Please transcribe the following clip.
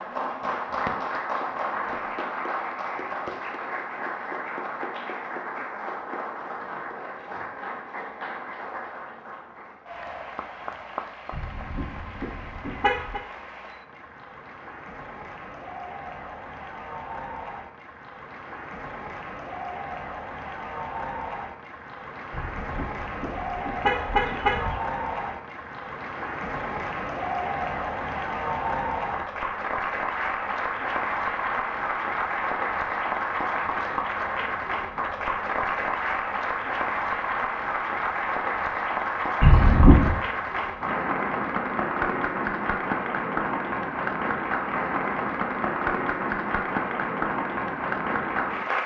(no speech)